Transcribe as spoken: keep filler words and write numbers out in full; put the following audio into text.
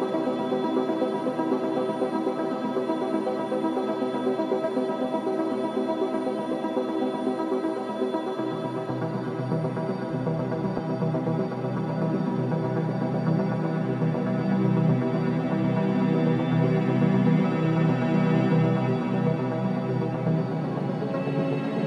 (no speech)